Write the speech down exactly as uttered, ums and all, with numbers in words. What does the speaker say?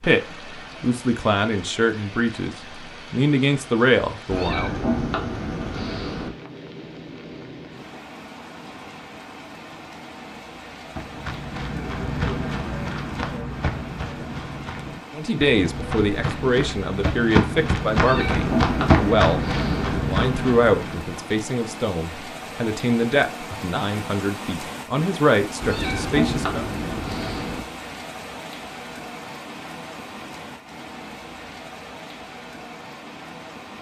Pitt, loosely clad in shirt and breeches, leaned against the rail for a while. Twenty days before the expiration of the period fixed by Barbicane, the well, lined throughout with its facing of stone, had attained the depth of nine hundred feet. On his right stretched a spacious mountain.